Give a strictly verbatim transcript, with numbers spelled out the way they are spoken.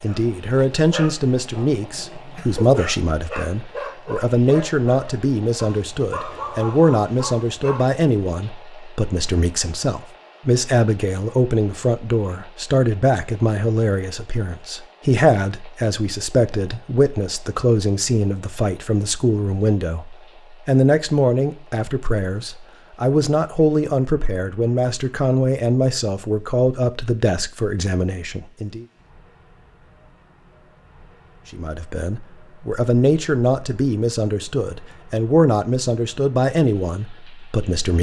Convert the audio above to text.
Indeed, her attentions to Mister Meeks, whose mother she might have been, were of a nature not to be misunderstood, and were not misunderstood by anyone but Mister Meeks himself. Miss Abigail, opening the front door, started back at my hilarious appearance. He had, as we suspected, witnessed the closing scene of the fight from the schoolroom window, and the next morning, after prayers, I was not wholly unprepared when Master Conway and myself were called up to the desk for examination. Indeed, she might have been, were of a nature not to be misunderstood, and were not misunderstood by anyone but Mister Meeks.